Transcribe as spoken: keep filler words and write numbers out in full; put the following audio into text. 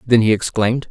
Then he exclaimed,